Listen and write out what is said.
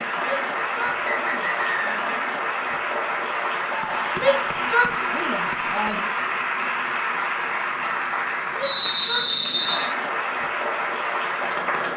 Mr. Venus.